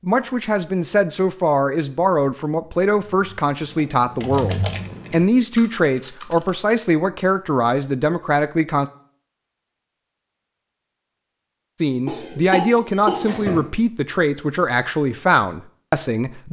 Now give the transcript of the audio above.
Much which has been said so far is borrowed from what Plato first consciously taught the world. And these two traits are precisely what characterize the democratically the ideal cannot simply repeat the traits which are actually found.